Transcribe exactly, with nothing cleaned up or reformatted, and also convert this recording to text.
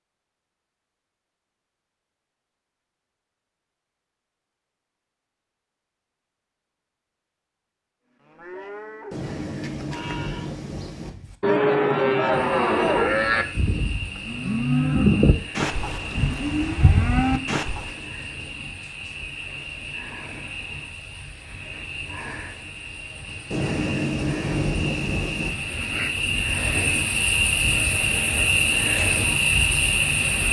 (no speech)